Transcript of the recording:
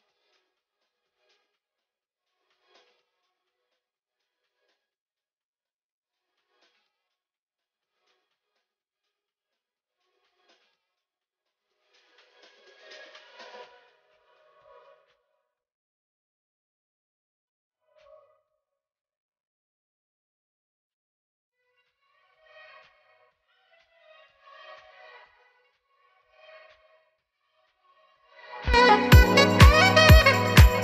(no speech)